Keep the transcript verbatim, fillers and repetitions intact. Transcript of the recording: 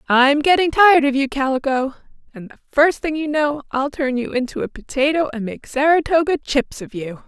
I'm getting tired of you, Calico. And the first thing you know, I'll turn you into a potato and make Saratoga chips of you.